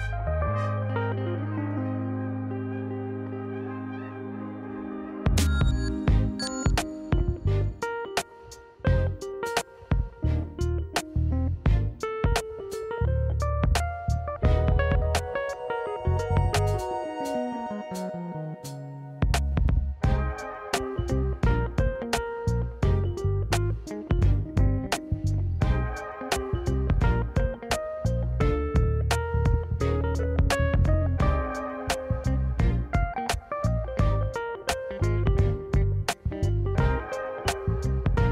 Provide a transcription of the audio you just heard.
(no speech)